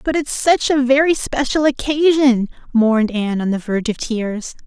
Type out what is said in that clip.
But it's such a very special occasion, mourned Anne on the verge of tears.